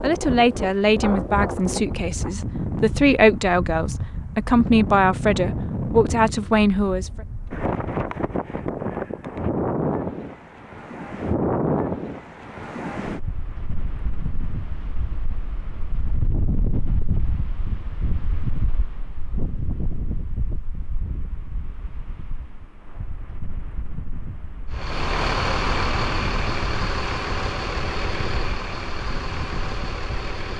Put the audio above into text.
A little later, laden with bags and suitcases, the 3 Oakdale girls, accompanied by Alfreda, walked out of Wayne Hauer's.